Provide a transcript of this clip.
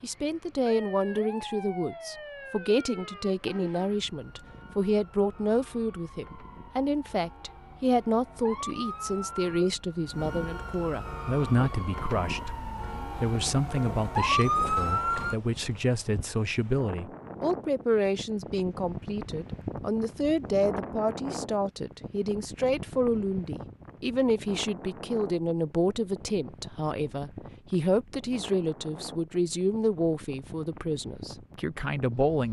He spent the day in wandering through the woods, forgetting to take any nourishment, for he had brought no food with him, and in fact, he had not thought to eat since the arrest of his mother and Cora. That was not to be crushed. There was something about the shape of her that which suggested sociability. All preparations being completed, on the third day the party started, heading straight for Ulundi. Even if he should be killed in an abortive attempt, however, he hoped that his relatives would resume the warfare for the prisoners. You're kind of bowling.